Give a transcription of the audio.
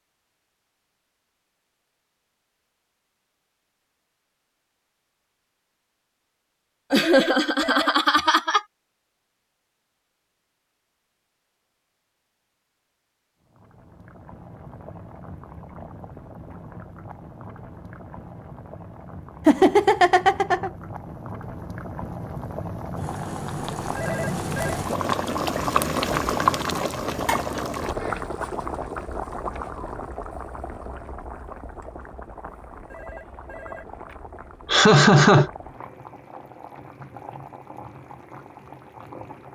(no speech)